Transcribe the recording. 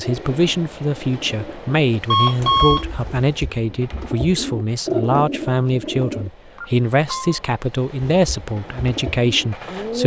his provision for the future made when he had brought up and educated for usefulness a large family of children. He invests his capital in their support and education so